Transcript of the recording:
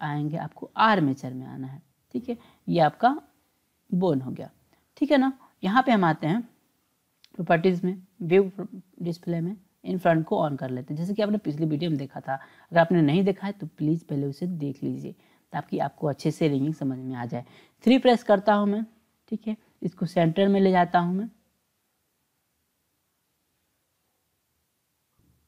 आएंगे, आपको आर्मेचर में आना है। ठीक है, ये आपका बोन हो गया। ठीक है ना। यहाँ पे हम आते हैं प्रॉपर्टीज़ में, व्यू डिस्प्ले में इन फ्रंट को ऑन कर लेते हैं। जैसे कि आपने पिछली वीडियो में देखा था, अगर आपने नहीं देखा है तो प्लीज़ पहले उसे देख लीजिए ताकि आपको अच्छे से रिंगिंग समझ में आ जाए। 3 प्रेस करता हूँ मैं। ठीक है, इसको सेंटर में ले जाता हूँ मैं।